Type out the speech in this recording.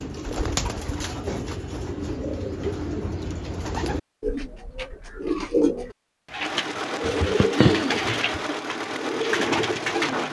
(no speech)